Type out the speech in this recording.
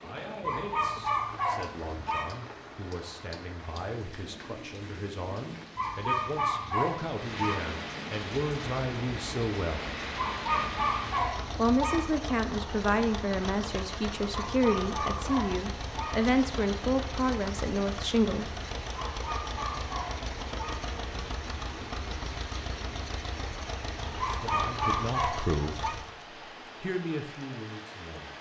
"Aye, aye, mates," said Long John, who was standing by with his crutch under his arm, and at once broke out again in words I knew so well. While Mrs. Lecount was providing for her master's future security at Seaview, events were in full progress at North Shingle. But I could not prove. Hear me a few words more.